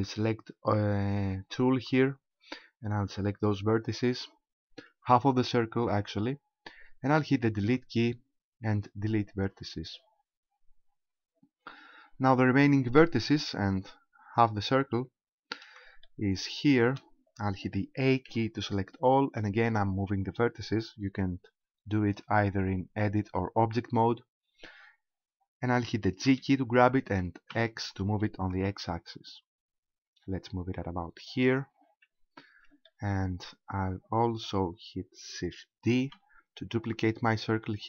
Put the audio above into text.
select tool here, and I'll select those vertices, half of the circle actually, and I'll hit the delete key and delete vertices. Now the remaining vertices and half the circle is here. I'll hit the A key to select all, and again I'm moving the vertices. You can do it either in edit or object mode, and I'll hit the G key to grab it and X to move it on the X-axis. Let's move it at about here, and I'll also hit Shift D to duplicate my circle